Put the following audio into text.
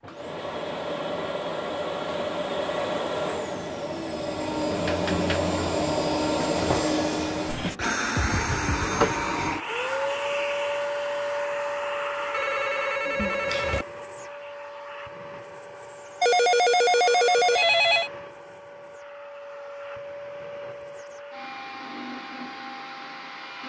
(no speech)